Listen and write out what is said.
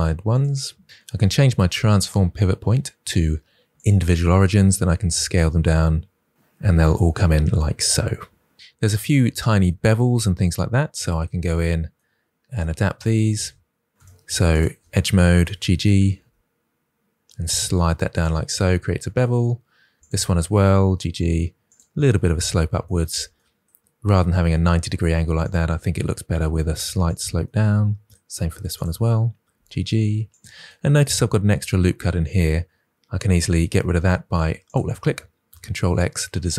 ones. I can change my transform pivot point to individual origins, then I can scale them down and they'll all come in like so. There's a few tiny bevels and things like that, so I can go in and adapt these. So edge mode, GG, and slide that down like so, creates a bevel. This one as well, GG, a little bit of a slope upwards. Rather than having a 90-degree angle like that, I think it looks better with a slight slope down. Same for this one as well, GG. And notice I've got an extra loop cut in here. I can easily get rid of that by Alt left click, Control X to design.